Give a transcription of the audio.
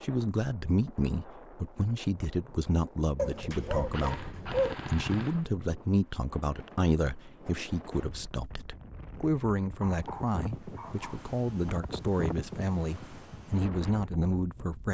She was glad to meet me, but when she did it was not love that she would talk about, and she wouldn't have let me talk about it either if she could have stopped it. Quivering from that cry, which recalled the dark story of his family, and he was not in the mood for